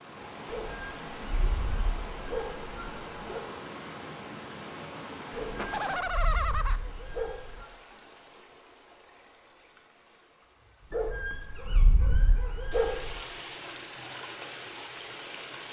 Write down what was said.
(no speech)